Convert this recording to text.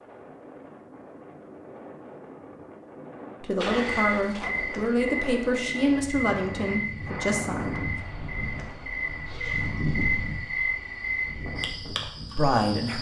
To the little parlor, where lay the paper she and Mr. Luddington had just signed. Bride and